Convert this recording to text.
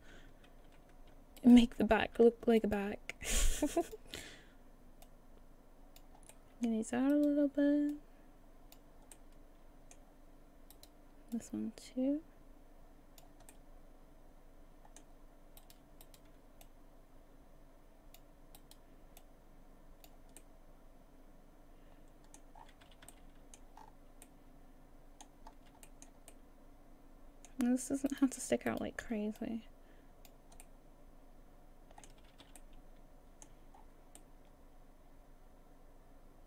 Make the back look like a back. Get these out a little bit. This one too. And this doesn't have to stick out like crazy.